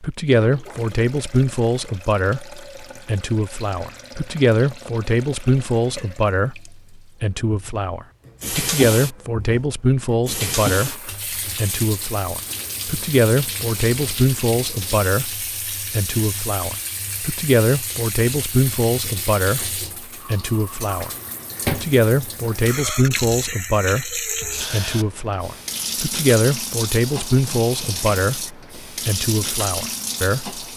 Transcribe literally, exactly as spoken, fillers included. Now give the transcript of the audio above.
Cook together four tablespoonfuls of butter and two of flour. Cook together four tablespoonfuls of butter and two of flour. Cook together four tablespoonfuls of butter and two of flour. Cook together four tablespoonfuls of butter and two of flour. Cook together four tablespoonfuls of butter and two of flour. Cook together four tablespoonfuls of butter and two of flour. Cook together four tablespoonfuls of butter and two of flour.